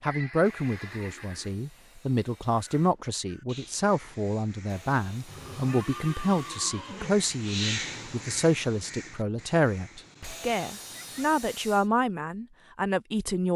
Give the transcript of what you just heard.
Having broken with the bourgeoisie, the middle-class democracy would itself fall under their ban and would be compelled to seek a closer union with the socialistic proletariat. Gare, now that you are my man, and have eaten your